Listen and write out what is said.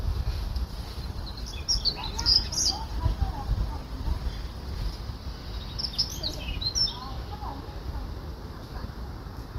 (no speech)